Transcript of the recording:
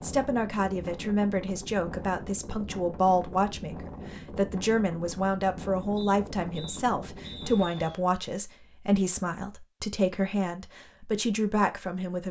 Stepan Arkadyevitch remembered his joke about this punctual bald watchmaker, that the German was wound up for a whole lifetime himself to wind up watches, and he smiled, to take her hand, but she drew back from him with a